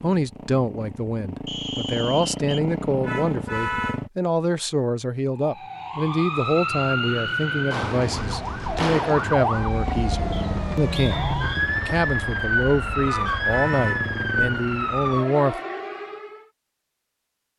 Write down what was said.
Ponies don't like the wind, but they are all standing the cold wonderfully, and all their sores are healed up. And indeed, the whole time we are thinking of devices to make our traveling work easier. In the camp, the cabins were below freezing all night, and the only warmth